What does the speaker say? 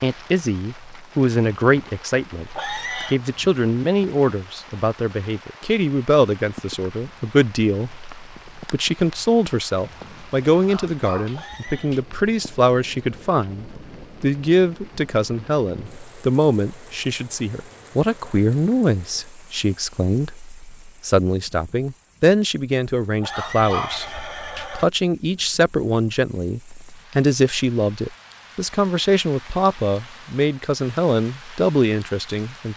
Aunt Izzie, who was in a great excitement, gave the children many orders about their behavior. Katie rebelled against this order a good deal, but she consoled herself by going into the garden and picking the prettiest flowers she could find to give to Cousin Helen the moment she should see her. "What a queer noise!" she exclaimed, suddenly stopping. Then she began to arrange the flowers, touching each separate one gently and as if she loved it. This conversation with Papa made Cousin Helen doubly interesting and